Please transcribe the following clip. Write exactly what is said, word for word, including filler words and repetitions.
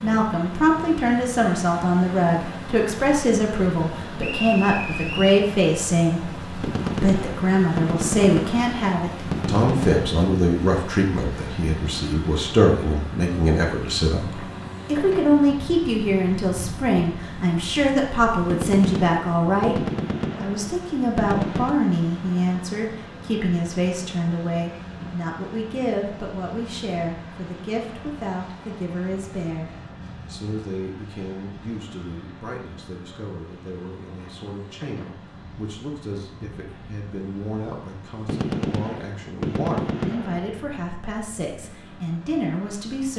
Malcolm promptly turned a somersault on the rug to express his approval, but came up with a grave face, saying, "I bet that grandmother will say we can't have it." Tom Phipps, under the rough treatment that he had received, was stirring and making an effort to sit up. "If we could only keep you here until spring, I'm sure that Papa would send you back all right." "I was thinking about Barney," he answered, keeping his face turned away. "Not what we give, but what we share, for the gift without the giver is bare." As soon as they became used to the brightness, they discovered that they were in a sort of chamber, which looked as if it had been worn out by constant long action with water. They invited for half past six, and dinner was to be served